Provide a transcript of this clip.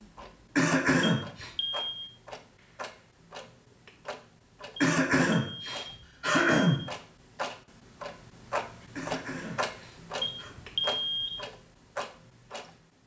(no speech)